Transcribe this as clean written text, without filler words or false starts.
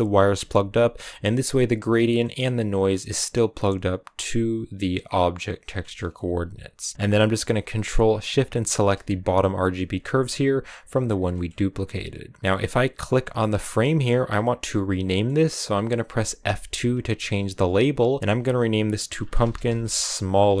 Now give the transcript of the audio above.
the wires plugged up, and this way the gradient and the noise is still plugged up to the object texture coordinates. And then I'm just going to Control Shift and select the bottom RGB curves here from the one we duplicated. Now if I click on the frame here, I want to rename this, so I'm going to press F2 to change the label, and I'm going to rename this to Pumpkin Smaller